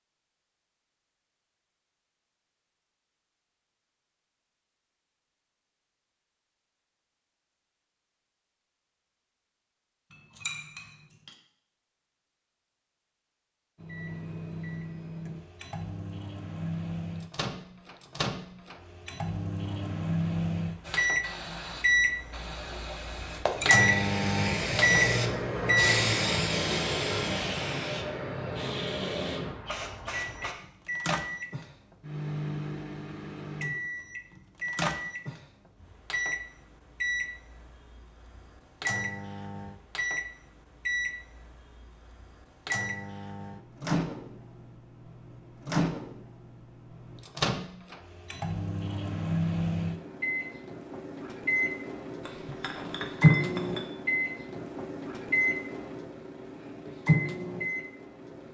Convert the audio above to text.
(no speech)